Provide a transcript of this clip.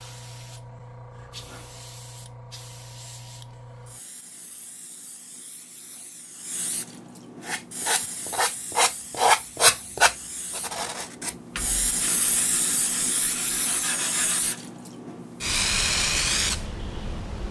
(no speech)